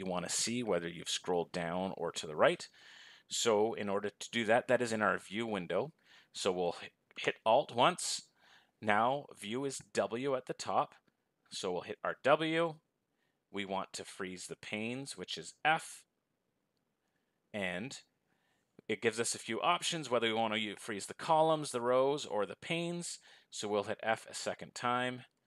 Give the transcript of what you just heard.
you want to see, whether you've scrolled down or to the right. So in order to do that, that is in our view window. So we'll hit Alt once. Now view is W at the top. So we'll hit our W. We want to freeze the panes, which is F. And it gives us a few options, whether we want to freeze the columns, the rows, or the panes. So we'll hit F a second time.